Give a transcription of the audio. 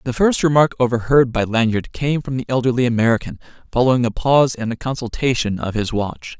The first remark overheard by Lanyard came from the elderly American, following a pause in the consultation of his watch.